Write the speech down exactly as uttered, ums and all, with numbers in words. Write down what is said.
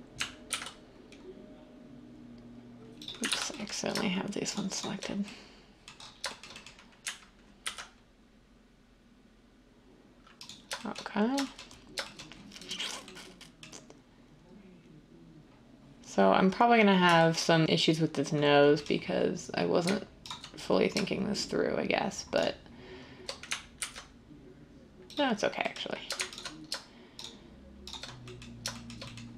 Oops, I accidentally have these ones selected. Okay. So I'm probably gonna have some issues with this nose because I wasn't fully thinking this through, I guess, but no, it's okay actually.